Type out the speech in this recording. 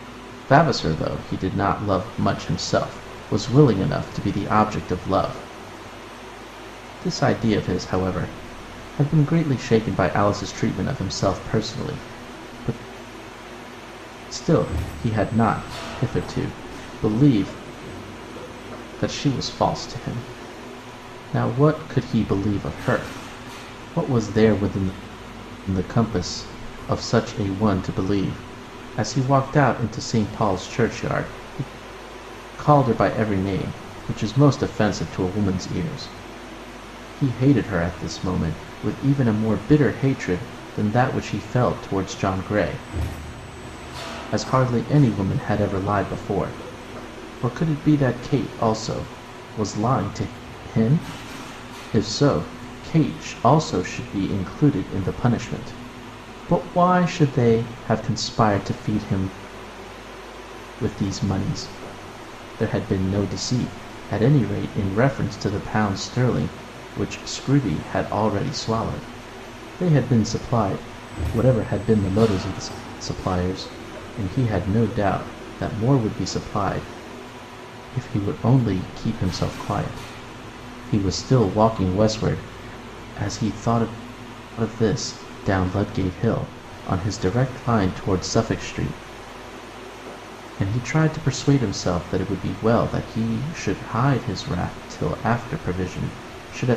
Vavasor, though he did not love much himself, was willing enough to be the object of love. This idea of his, however, had been greatly shaken by Alice's treatment of himself personally, but still he had not, hitherto, believed that she was false to him. Now what could he believe of her? What was there within the compass of such a one to believe? As he walked out into St. Paul's churchyard, he called her by every name, which is most offensive to a woman's ears. He hated her at this moment with even a more bitter hatred than that which he felt towards John Grey, as hardly any woman had ever lied before. Or could it be that Kate also was lying to him? If so, Kate also should be included in the punishment. But why should they have conspired to feed him with these moneys? There had been no deceit, at any rate in reference to the pound sterling which Scrooby had already swallowed. They had been supplied, whatever had been the motives of the suppliers, and he had no doubt that more would be supplied if he would only keep himself quiet. He was still walking westward as he thought of this down Ludgate Hill, on his direct line towards Suffolk Street, and he tried to persuade himself that it would be well that he should hide his wrath till after provision